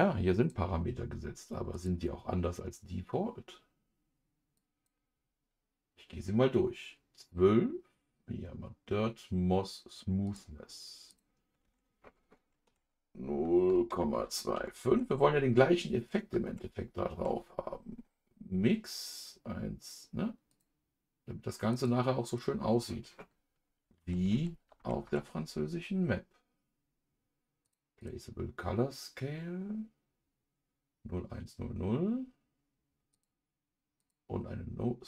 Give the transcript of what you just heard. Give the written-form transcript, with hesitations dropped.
Ja, hier sind Parameter gesetzt, aber sind die auch anders als Default? Ich gehe sie mal durch. 12, hier haben wir Dirt Moss Smoothness. 0,25. Wir wollen ja den gleichen Effekt im Endeffekt da drauf haben. Mix 1, ne? Damit das Ganze nachher auch so schön aussieht. Wie auf der französischen Map. Placeable Color Scale 0100 und eine No